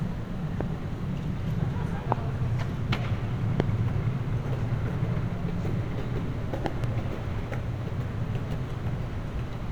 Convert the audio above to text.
(no speech)